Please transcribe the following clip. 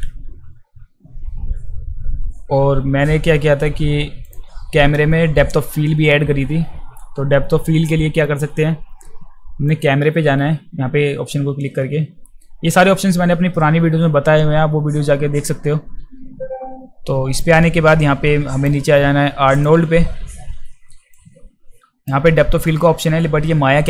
और मैंने क्या किया था कि कैमरे में डेप्थ ऑफ फील्ड भी ऐड करी थी। तो डेप्थ ऑफ फील्ड के लिए क्या कर सकते हैं, हमने कैमरे पे जाना है, यहाँ पे ऑप्शन को क्लिक करके। ये सारे ऑप्शंस मैंने अपनी पुरानी वीडियोज़ में बताए हुए हैं, आप वो वीडियो जाके देख सकते हो। तो इस पे आने के बाद यहाँ पे हमें नीचे आ जाना है आर्नोल्ड पे। यहाँ पे डेप्थ ऑफ फील्ड का ऑप्शन है, बट ये माया